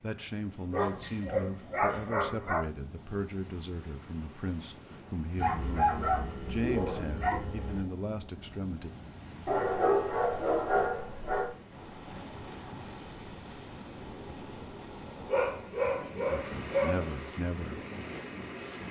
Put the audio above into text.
That shameful night seemed to have forever separated the perjured deserter from the prince whom he had ruined. James had, even in the last extremity, never.